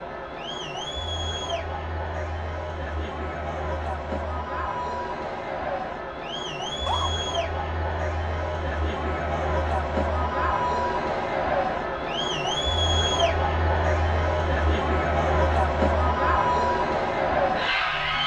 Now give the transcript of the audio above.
(no speech)